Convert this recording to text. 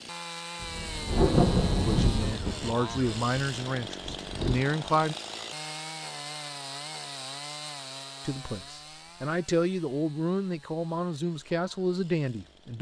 Which is made up largely of miners and ranchers. Near and Clyde to the place. And I tell you, the old ruin they call Montezuma's Castle is a dandy.